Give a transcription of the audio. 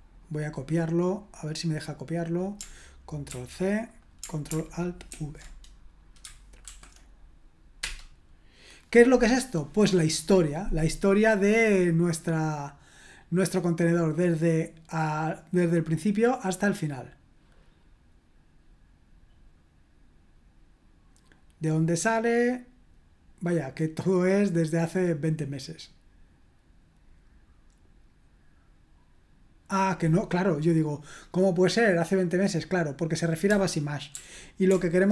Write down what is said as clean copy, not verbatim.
Voy a copiarlo, a ver si me deja copiarlo. Control C, Control Alt V. ¿Qué es lo que es esto? Pues la historia de nuestro contenedor desde el principio hasta el final. De dónde sale, vaya, que todo es desde hace 20 meses. Ah, que no, claro, yo digo, ¿cómo puede ser? Hace 20 meses, claro, porque se refiere a Basimash. Y lo que queremos